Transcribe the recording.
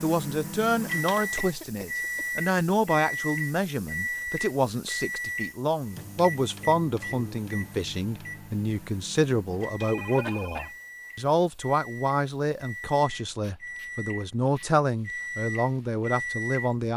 There wasn't a turn nor a twist in it, and I know by actual measurement that it wasn't 60 feet long. Bob was fond of hunting and fishing and knew considerable about wood lore. Resolved to act wisely and cautiously, for there was no telling how long they would have to live on the